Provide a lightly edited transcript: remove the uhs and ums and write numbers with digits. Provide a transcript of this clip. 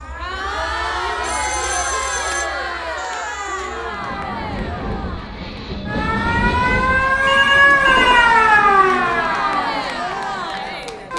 (no speech)